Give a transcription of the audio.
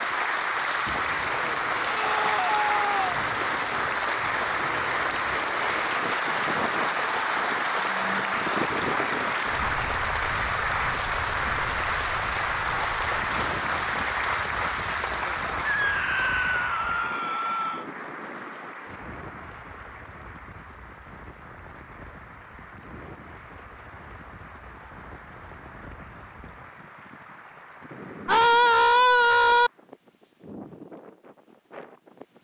(no speech)